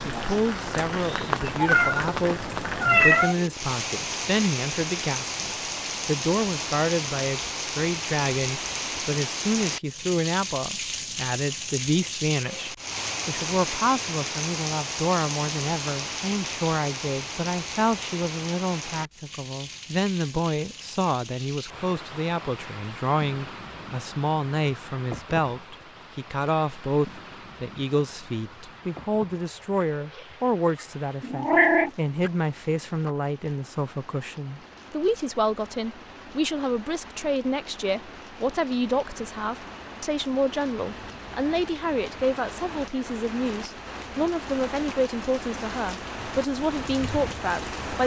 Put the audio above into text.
He pulled several of the beautiful apples and put them in his pocket. Then he entered the castle. The door was guarded by a great dragon, but as soon as he threw an apple at it the beast vanished. "If it were possible for me to love Dora more than ever, I am sure I did, but I felt she was a little impracticable." Then the boy saw that he was close to the apple tree, and drawing a small knife from his belt he cut off both the eagle's feet. "Behold the destroyer," or words to that effect, and hid my face from the light in the sofa cushion. "The wheat is well got in. We shall have a brisk trade next year, whatever you doctors have." Conversation more general, and Lady Harriet gave out several pieces of news, none of them of any great importance to her, but as what had been talked about by